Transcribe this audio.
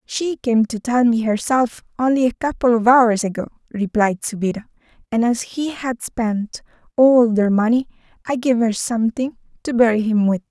"She came to tell me herself only a couple of hours ago," replied Subida, "and as he had spent all their money, I gave her something to bury him with."